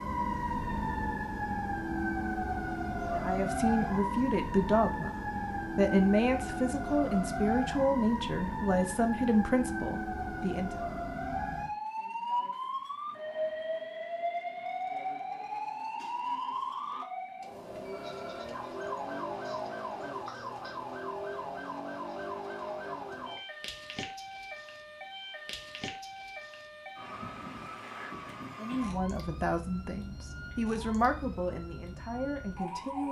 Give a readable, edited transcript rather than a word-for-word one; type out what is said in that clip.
I have seen refuted the dogma that in man's physical and spiritual nature lies some hidden principle, the intellect. One of 1,000 things. He was remarkable in the entire and continuous